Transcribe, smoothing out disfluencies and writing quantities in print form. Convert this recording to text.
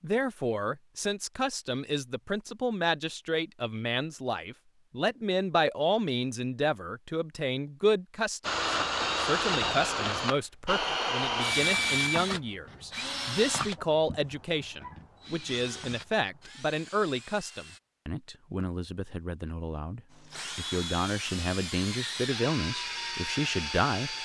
Therefore, since custom is the principal magistrate of man's life, let men by all means endeavor to obtain good customs. Certainly custom is most perfect when it beginneth in young years. This we call education, which is, in effect, but an early custom. When Elizabeth had read the note aloud, if your daughter should have a dangerous fit of illness, if she should die,